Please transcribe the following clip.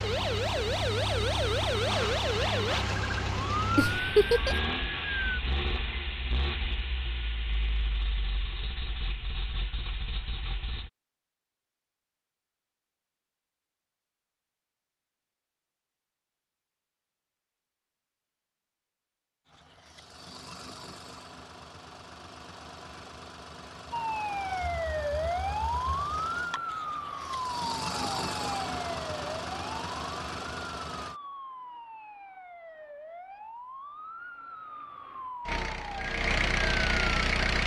(no speech)